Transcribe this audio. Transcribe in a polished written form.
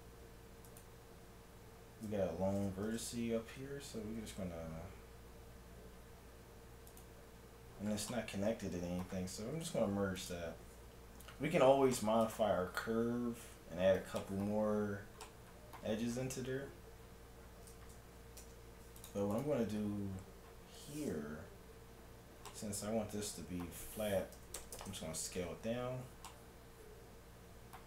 We got a lone vertice up here, so we're just gonna, and it's not connected to anything, so I'm just gonna merge that. We can always modify our curve and add a couple more edges into there. But what I'm gonna do here, since I want this to be flat, I'm just gonna scale it down.